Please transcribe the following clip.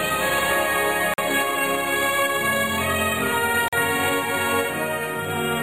(no speech)